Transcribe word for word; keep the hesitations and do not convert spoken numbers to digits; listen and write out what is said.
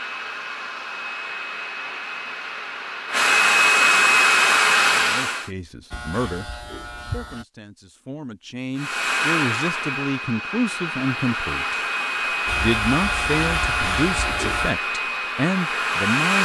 In most cases of murder, circumstances form a chain irresistibly conclusive and complete, did not fail to produce its effect, and the mind